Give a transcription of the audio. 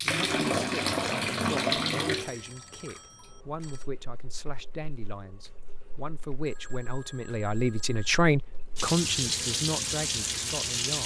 An occasion kip, one with which I can slash dandelions, one for which, when ultimately I leave it in a train, conscience does not drag me to Scotland Yard.